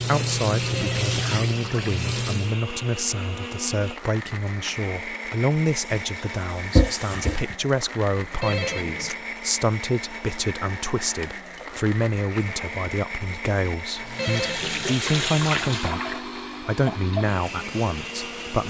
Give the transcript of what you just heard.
Outside could be heard the howling of the wind and the monotonous sound of the surf breaking on the shore. Along this edge of the downs stands a picturesque row of pine trees, stunted, bittered and twisted through many a winter by the upland gales. And do you think I might go back? I don't mean now at once, but